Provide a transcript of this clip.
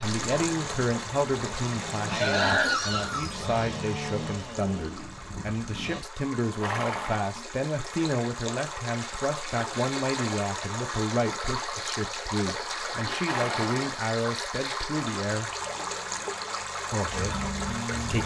and the eddying current held her between clashing rocks, and on each side they shook and thundered, and the ship's timbers were held fast. Then Athena with her left hand thrust back one mighty rock, and with her right pushed the ship through, and she, like a winged arrow, sped through the air. Okay.